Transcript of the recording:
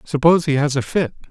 Suppose he has a fit.